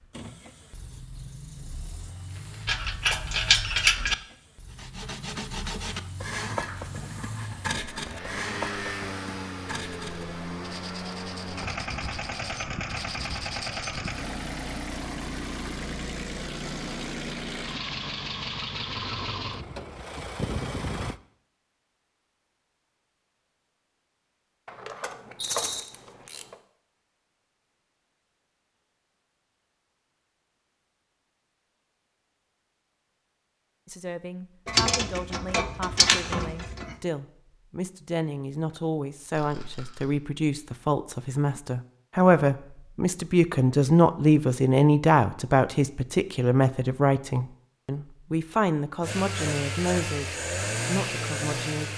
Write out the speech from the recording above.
Mrs. Irving, half indulgently, half reprovingly. Still, Mr. Denning is not always so anxious to reproduce the faults of his master. However, Mr. Buchan does not leave us in any doubt about his particular method of writing. We find the cosmogony of Moses, not the cosmogony of